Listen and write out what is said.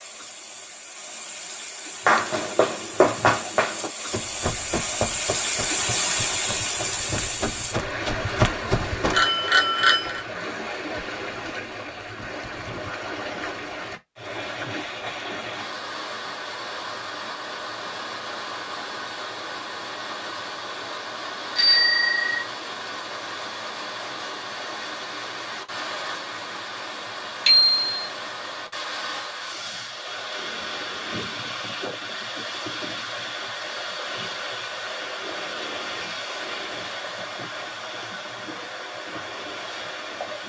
(no speech)